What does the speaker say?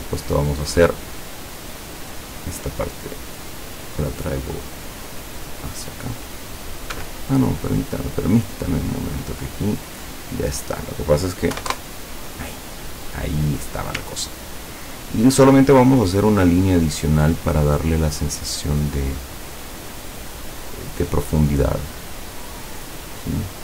Esto vamos a hacer esta parte, la traigo hacia acá. No, permítame un momento, que aquí ya está. Lo que pasa es que ahí estaba la cosa. Y solamente vamos a hacer una línea adicional para darle la sensación de profundidad. ¿Sí?